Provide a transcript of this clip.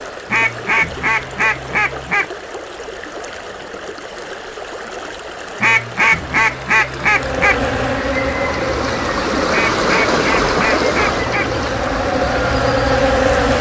(no speech)